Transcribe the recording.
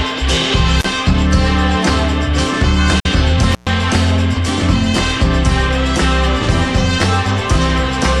(no speech)